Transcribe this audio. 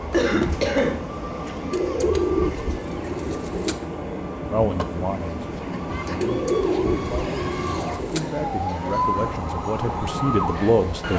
Oh, and why? Why don't we think back again, recollections of what had preceded the blow, still